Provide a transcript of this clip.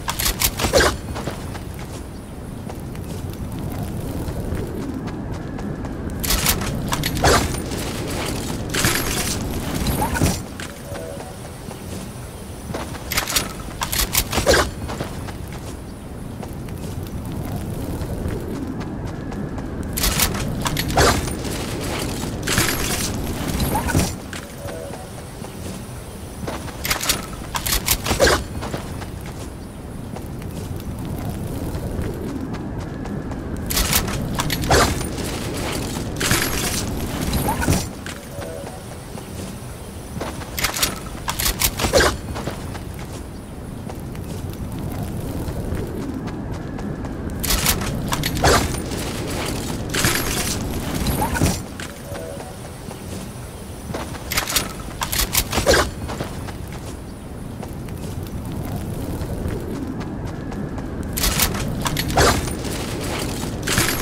(no speech)